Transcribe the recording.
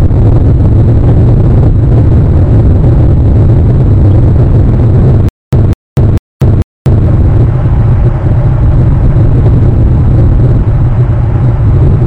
(no speech)